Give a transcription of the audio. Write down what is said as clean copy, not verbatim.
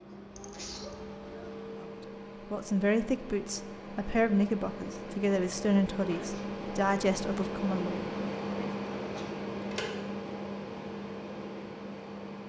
What in very thick boots, a pair of knickerbockers, together with Stone and Toddy's Digest of the Common Law.